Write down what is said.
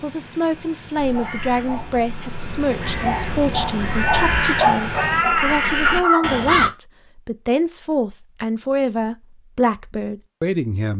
for the smoke and flame of the dragon's breath had smirched and scorched him from top to toe, so that he was no longer white, but thenceforth and forever Blackbird. Awaiting him